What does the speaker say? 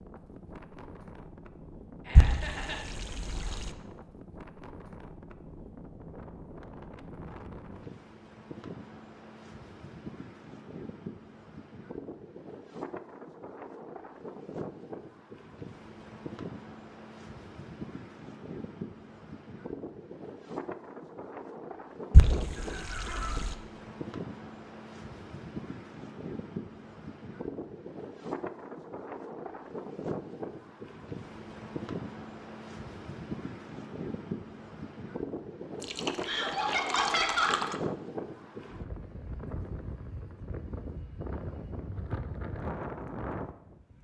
(no speech)